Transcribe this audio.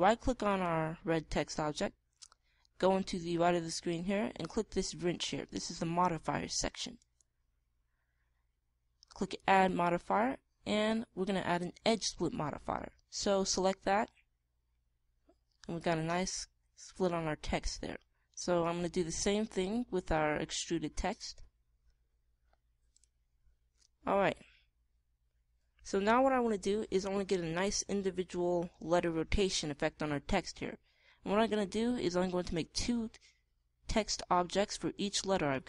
right-click on our red text object, go into the right of the screen here, and click this wrench here. This is the modifiers section. Click Add Modifier, and we're going to add an edge split modifier. So select that, and we've got a nice split on our text there. So I'm going to do the same thing with our extruded text. Alright, so now what I want to do is I want to get a nice individual letter rotation effect on our text here. And what I'm going to do is I'm going to make 2 text objects for each letter I've